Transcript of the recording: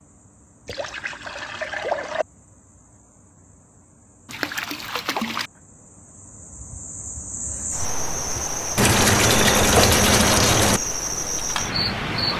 (no speech)